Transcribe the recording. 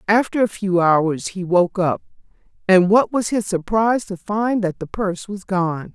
After a few hours, he woke up, and what was his surprise to find that the purse was gone.